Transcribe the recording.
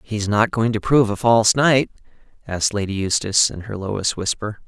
"He's not going to prove a false knight?" asked Lady Eustace in her lowest whisper.